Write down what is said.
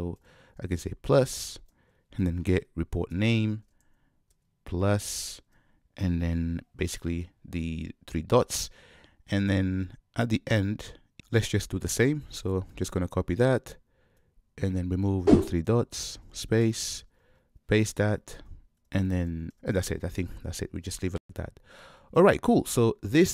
So I can say plus and then get report name plus and then basically the 3 dots, and then at the end let's just do the same. So just going to copy that and then remove those 3 dots, space, paste that, and then that's it. I think that's it. We just leave it like that. All right, cool. So this